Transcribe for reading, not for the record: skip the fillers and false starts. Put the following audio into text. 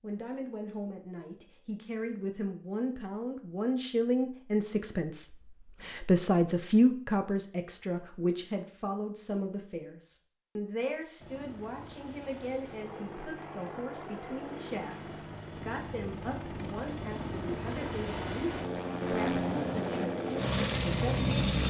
When Diamond went home at night he carried with him 1 pound 1 shilling and 6pence, besides a few coppers extra which had followed some of the fares. And there stood watching him again as he put the horse between the shafts, got them up one after the other in the boots, grasped the tricks, the